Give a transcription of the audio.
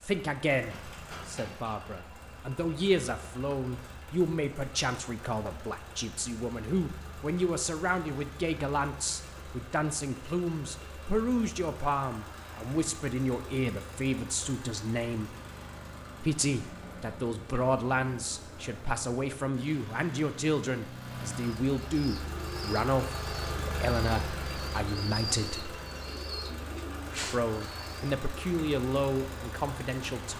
Think again, said Barbara, and though years have flown, you may perchance recall the black gypsy woman who, when you were surrounded with gay gallants, with dancing plumes, perused your palm, and whispered in your ear the favoured suitor's name. Pity that those broad lands should pass away from you and your children, as they will do. Ranulph and Eleanor are united. Crone, in the peculiar low and confidential